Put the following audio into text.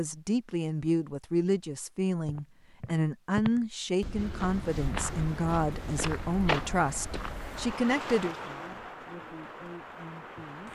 was deeply imbued with religious feeling and an unshaken confidence in God as her only trust. She connected her